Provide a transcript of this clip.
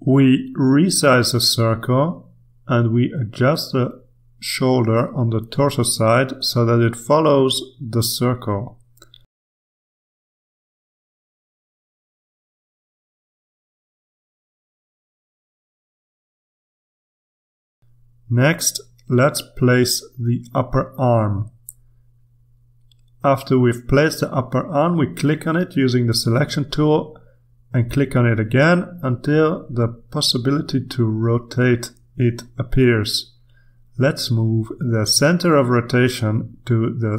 We resize the circle and we adjust the shoulder on the torso side so that it follows the circle. Next, let's place the upper arm. After we've placed the upper arm, we click on it using the selection tool and click on it again until the possibility to rotate it appears. Let's move the center of rotation to the